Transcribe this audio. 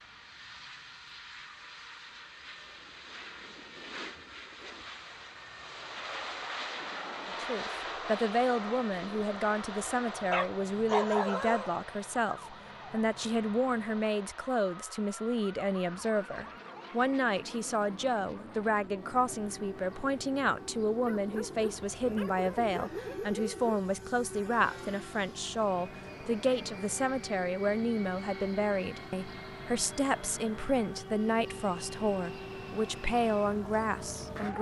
The truth that the veiled woman who had gone to the cemetery was really Lady Dedlock herself, and that she had worn her maid's clothes to mislead any observer. One night he saw Joe, the ragged crossing sweeper, pointing out to a woman whose face was hidden by a veil, and whose form was closely wrapped in a French shawl, the gate of the cemetery where Nemo had been buried. Her steps imprint the night frost hoar, which pale on grass and